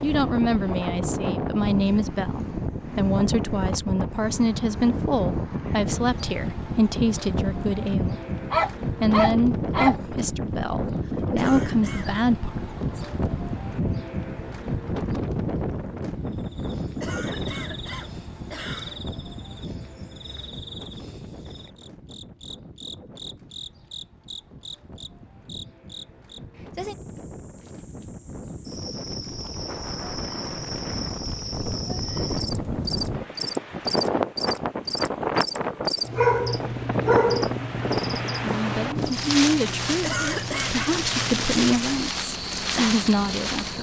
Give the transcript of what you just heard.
You don't remember me, I see, but my name is Belle, and once or twice when the parsonage has been full, I have slept here and tasted your good ale. And then, oh, Mr. Bell, now comes the bad part. If you knew the truth, perhaps you could put me in ranks. He was not ill after